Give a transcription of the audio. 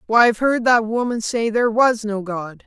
Why, I've heard that woman say there was no God.